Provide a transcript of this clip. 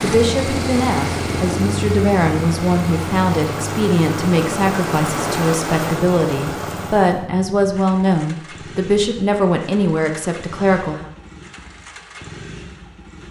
The bishop had been asked, as Mr. de Baron was one who found it expedient to make sacrifices to respectability, but, as was well known, the bishop never went anywhere except to clerical